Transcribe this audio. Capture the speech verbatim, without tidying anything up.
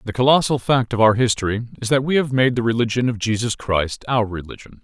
The colossal fact of our history is that we have made the religion of Jesus Christ our religion.